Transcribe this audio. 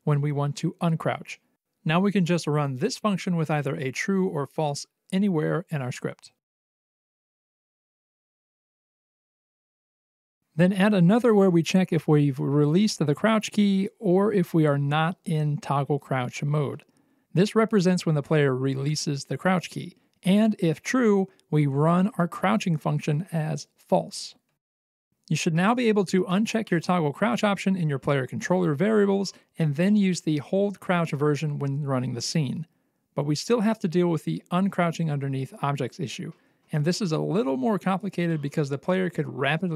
when we want to uncrouch. Now we can just run this function with either a true or false anywhere in our script. Then add another where we check if we've released the crouch key or if we are not in toggle crouch mode. This represents when the player releases the crouch key. And if true, we run our crouching function as false. You should now be able to uncheck your toggle crouch option in your player controller variables and then use the hold crouch version when running the scene. But we still have to deal with the uncrouching underneath objects issue. And this is a little more complicated because the player could rapidly